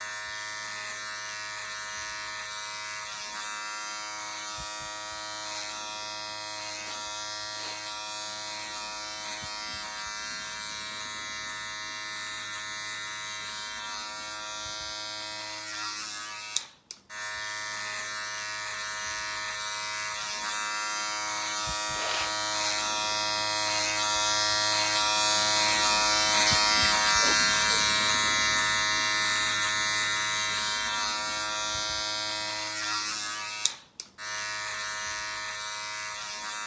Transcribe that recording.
(no speech)